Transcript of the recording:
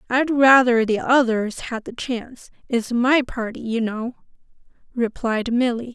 I'd rather the others had the chance. It's my party, you know," replied Millie.